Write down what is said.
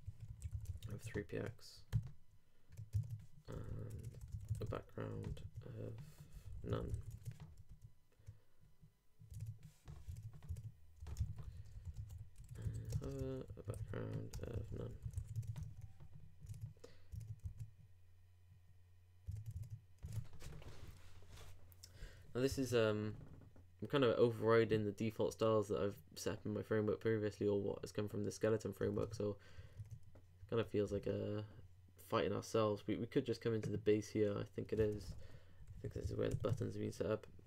of 3px and a background of none. A background of none. Now this is I'm kind of overriding the default styles that I've set up in my framework previously, or what has come from the skeleton framework, so it kind of feels like fighting ourselves. We could just come into the base here. I think it is. I think this is where the buttons have been set up.